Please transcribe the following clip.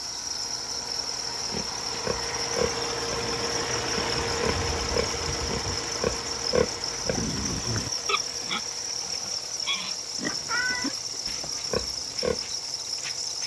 (no speech)